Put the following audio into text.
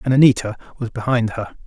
and Anita was behind her.